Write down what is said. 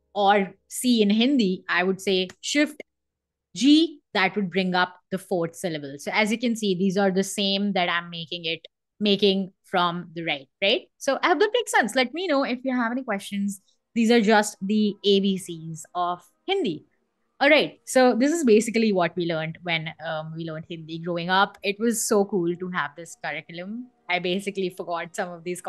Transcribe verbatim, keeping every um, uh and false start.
or C in Hindi, I would say shift G, that would bring up the fourth syllable. So as you can see, these are the same that I'm making it, making from the right, right? So I hope that makes sense. Let me know if you have any questions. These are just the A B Cs of Hindi. All right. So this is basically what we learned when um, we learned Hindi growing up. It was so cool to have this curriculum. I basically forgot some of these